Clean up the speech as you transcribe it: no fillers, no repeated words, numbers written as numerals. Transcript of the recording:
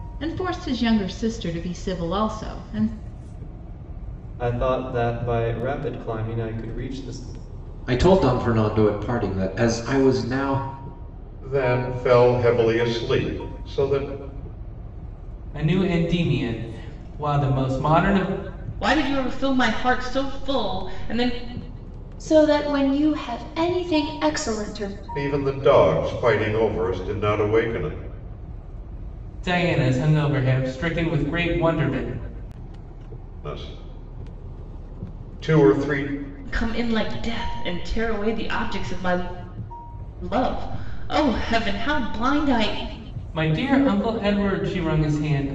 and forced his younger sister to be civil also, and... I thought that by rapid climbing I could reach this... I told Don Fernando at parting that as I was now... Then fell heavily asleep, so that... I knew Endymion, while the most modern of... Why did you ever fill my heart so full, and then... So that when you have anything excellent to... Even the dogs fighting over us did not awaken it. Diana's hung over him, stricken with great wonderment. Yes. 2 or 3... Come in like death and tear away the objects of my love. Oh, heaven, how blind I... My dear Uncle Edward, she wrung his hand.